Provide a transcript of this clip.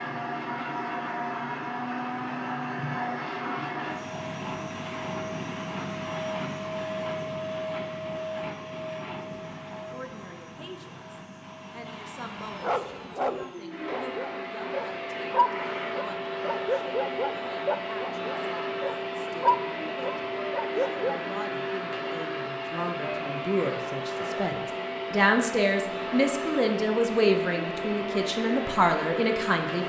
Ordinary occasions, and for some moments she could do nothing but look at her young entertainer with ever wondering if she were playing actual songs, still unquoted. She would not have been able much longer to endure such suspense. Downstairs, Miss Belinda was wavering between the kitchen and the parlour in a kindly